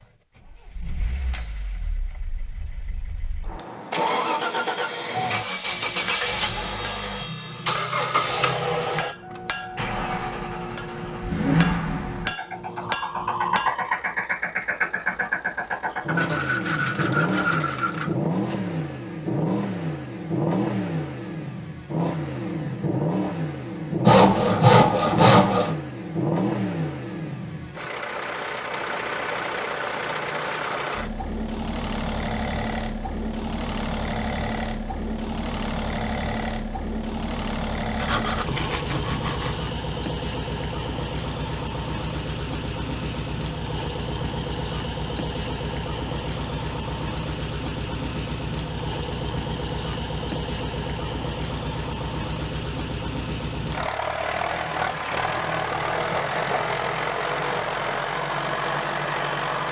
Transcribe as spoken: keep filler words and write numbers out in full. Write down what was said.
(no speech)